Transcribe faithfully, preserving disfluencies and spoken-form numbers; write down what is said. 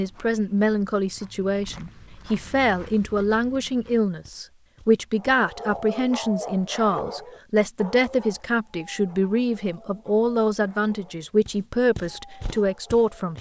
his present melancholy situation, he fell into a languishing illness, which begat apprehensions in Charles lest the death of his captive should bereave him of all those advantages which he purposed to extort from him.